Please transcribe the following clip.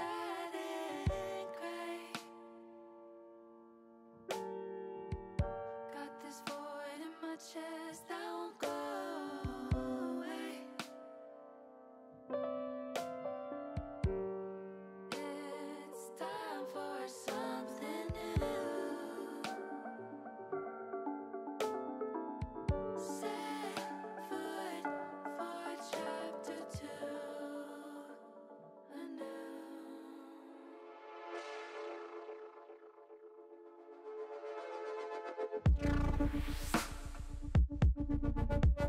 Chest that won't go away. It's time for something new. Set foot for chapter 2 anew.